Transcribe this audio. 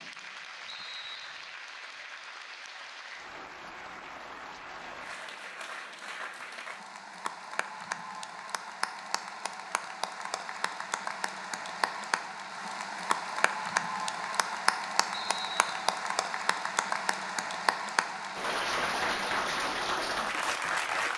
(no speech)